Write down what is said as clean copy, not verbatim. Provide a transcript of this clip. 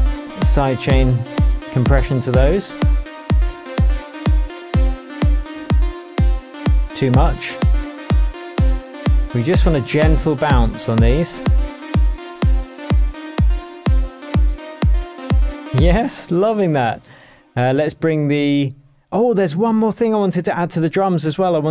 sidechain compression to those. Too much. We just want a gentle bounce on these. Yes, loving that. Let's bring the... Oh, there's one more thing I wanted to add to the drums as well.